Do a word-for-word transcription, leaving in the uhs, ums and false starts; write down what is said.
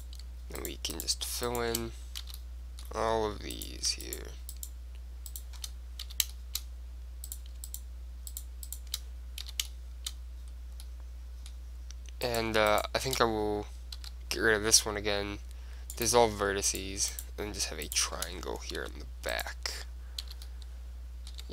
And we can just fill in all of these here. And uh, I think I will get rid of this one again, dissolve vertices, and then just have a triangle here in the back.